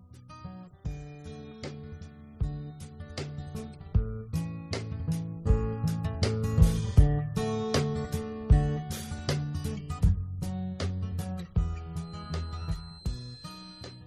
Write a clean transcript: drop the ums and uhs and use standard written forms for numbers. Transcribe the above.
(no speech)